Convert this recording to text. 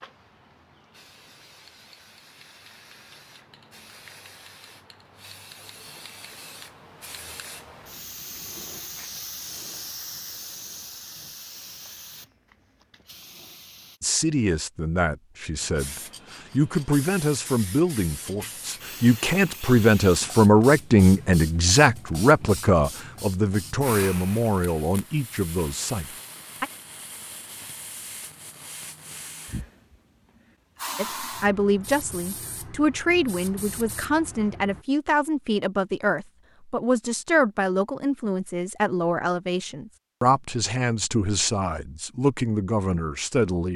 Insidious than that, she said. You could prevent us from building forts. You can't prevent us from erecting an exact replica of the Victoria Memorial on each of those sites. I believe justly, to a trade wind which was constant at a few thousand feet above the earth, but was disturbed by local influences at lower elevations. Dropped his hands to his sides, looking the governor steadily